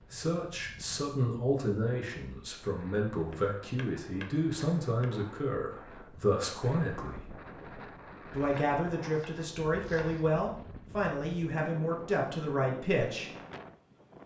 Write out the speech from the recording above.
Such sudden alternations from mental vacuity do sometimes occur, thus quietly. Do I gather the drift of the story fairly well? Finally, you have him worked up to the right pitch.